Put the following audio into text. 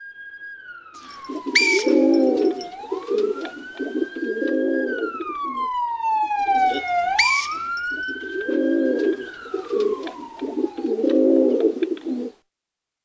(no speech)